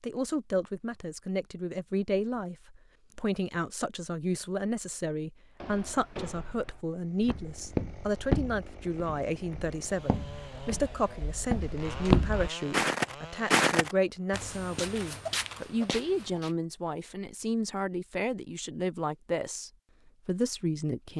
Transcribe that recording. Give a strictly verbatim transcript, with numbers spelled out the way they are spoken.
They also dealt with matters connected with everyday life, pointing out such as are useful and necessary, and such as are hurtful and needless. On the twenty-ninth of July eighteen thirty-seven, Mister Cocking ascended in his new parachute, attached to a great Nassau balloon. But you be a gentleman's wife, and it seems hardly fair that you should live like this. For this reason it came